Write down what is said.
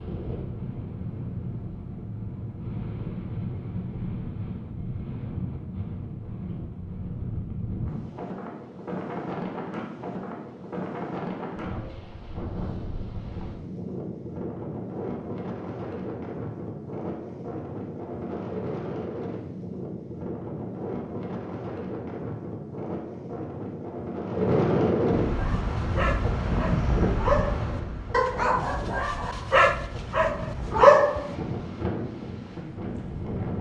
(no speech)